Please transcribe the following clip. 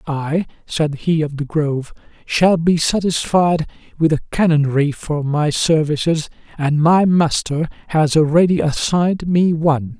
"I," said he of the Grove, "shall be satisfied with a canonry for my services, and my master has already assigned me one."